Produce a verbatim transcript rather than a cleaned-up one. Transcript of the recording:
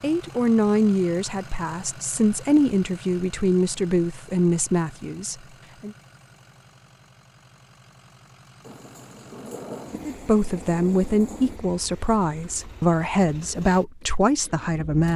Eight or nine years had passed since any interview between Mister Booth and Miss Matthews. Both of them with an equal surprise of our heads about twice the height of a man.